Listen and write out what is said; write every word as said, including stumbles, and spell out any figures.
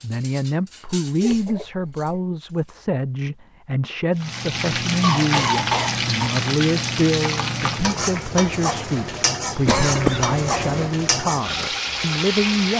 Many a nymph who wreathes her brows with sedge, and sheds the freshening dew, Lovelier still, the peak of pleasure sweet, pretend thy shadowy cause living yet